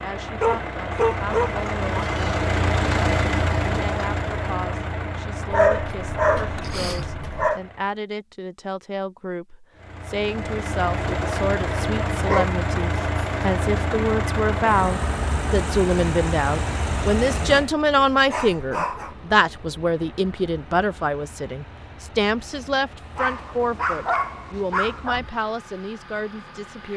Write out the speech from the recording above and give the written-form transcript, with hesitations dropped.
As she talked thus, not only and then after a pause, she slowly kissed the perfect rose, then added it to the telltale group, saying to herself with a sort of sweet solemnity, as if the words were a vow, that Suleiman bin Daud, when this gentleman on my finger, that was where the impudent butterfly was sitting, stamps his left front forefoot, you will make my palace and these gardens disappear